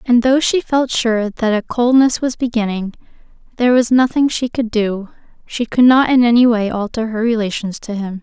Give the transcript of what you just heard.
And though she felt sure that a coldness was beginning, there was nothing she could do. She could not in any way alter her relations to him.